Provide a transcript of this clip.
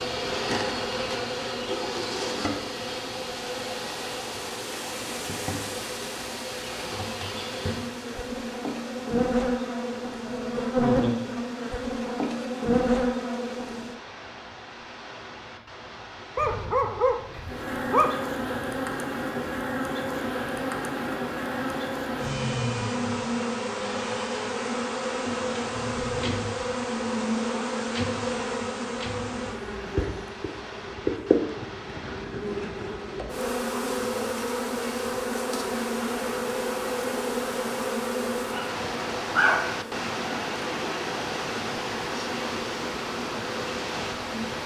(no speech)